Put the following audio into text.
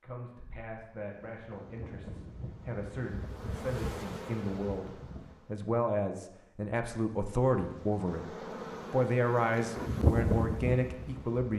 comes to pass that rational interests have a certain ascendancy in the world, as well as an absolute authority over it. For they arise where an organic equilibrium